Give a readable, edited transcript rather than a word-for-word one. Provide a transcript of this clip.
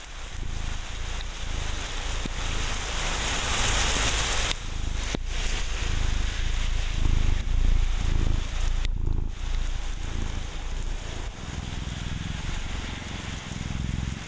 (no speech)